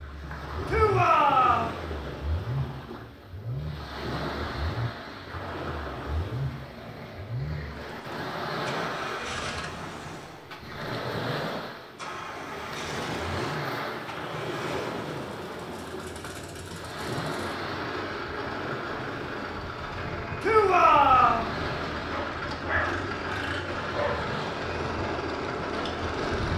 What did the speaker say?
(no speech)